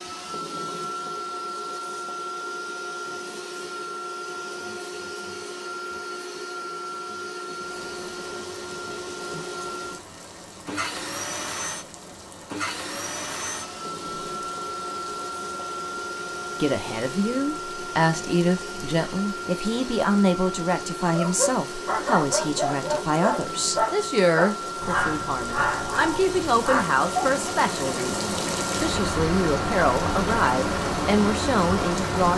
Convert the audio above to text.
Get ahead of you? Asked Edith gently. If he be unable to rectify himself, how is he to rectify others? This year, pursued Harmon, I'm keeping open house for a special reason. Suspiciously new apparel arrived and were shown into drawing